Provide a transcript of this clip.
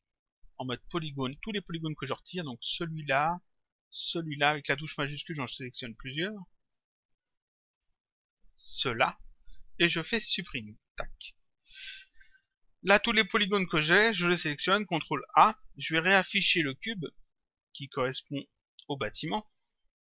en mode polygone tous les polygones que je retire, donc celui-là, celui-là, avec la touche majuscule, j'en sélectionne plusieurs, cela, et je fais supprimer. Tac. Là, tous les polygones que j'ai, je les sélectionne, CTRL A, je vais réafficher le cube qui correspond au bâtiment.